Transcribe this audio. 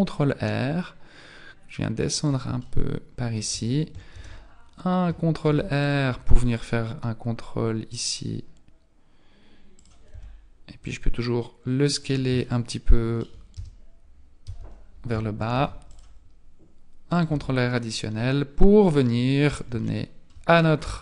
CTRL R, je viens descendre un peu par ici, un CTRL R pour venir faire un contrôle ici, et puis je peux toujours le scaler un petit peu vers le bas, un CTRL R additionnel pour venir donner à notre